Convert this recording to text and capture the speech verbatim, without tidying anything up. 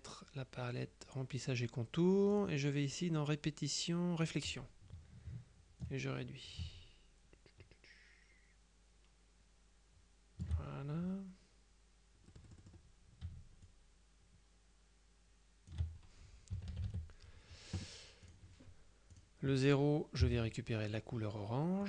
la palette remplissage et contour et je vais ici dans répétition, réflexion et je réduis. Voilà. Le zéro, je vais récupérer la couleur orange.